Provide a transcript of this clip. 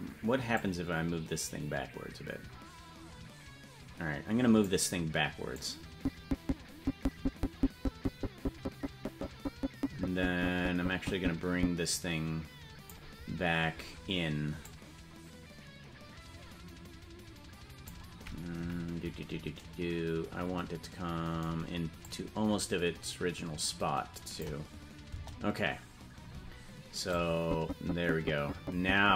What happens if I move this thing backwards a bit? Alright, I'm gonna move this thing backwards. And then I'm actually gonna bring this thing back in. I want it to come into almost of its original spot, too. Okay. So, there we go. Now